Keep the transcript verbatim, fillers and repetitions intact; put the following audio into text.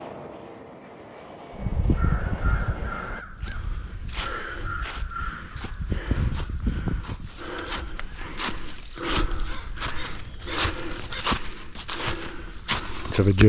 Inizio a